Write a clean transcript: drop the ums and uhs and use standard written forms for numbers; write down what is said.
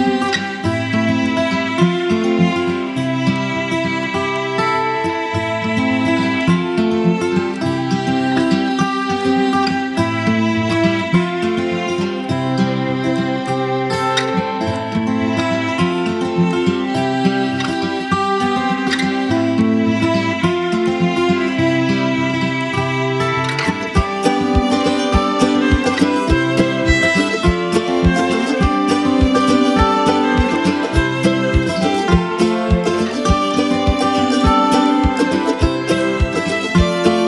(no speech)